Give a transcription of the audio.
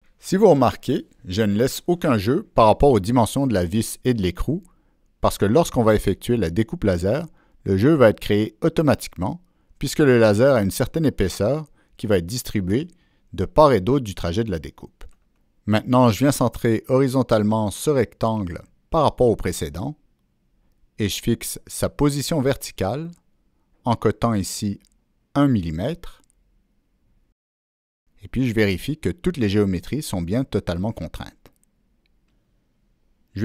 Si vous remarquez, je ne laisse aucun jeu par rapport aux dimensions de la vis et de l'écrou, parce que lorsqu'on va effectuer la découpe laser, le jeu va être créé automatiquement, puisque le laser a une certaine épaisseur qui va être distribuée de part et d'autre du trajet de la découpe. Maintenant, je viens centrer horizontalement ce rectangle par rapport au précédent, et je fixe sa position verticale en cotant ici 1 mm. Et puis je vérifie que toutes les géométries sont bien totalement contraintes.